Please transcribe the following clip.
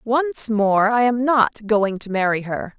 Once more, I am not going to marry her.